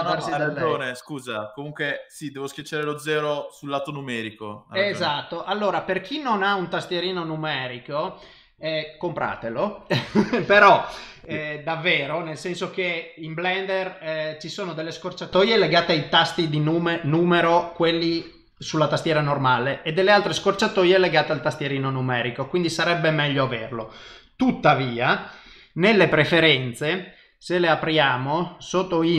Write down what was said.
Hai ragione, scusa. Comunque sì, devo schiacciare lo 0 sul lato numerico. Esatto. Allora, per chi non ha un tastierino numerico, compratelo. Però davvero, nel senso che in Blender ci sono delle scorciatoie legate ai tasti di numero, quelli sulla tastiera normale, e delle altre scorciatoie legate al tastierino numerico, quindi sarebbe meglio averlo. Tuttavia, nelle preferenze, se le apriamo, sotto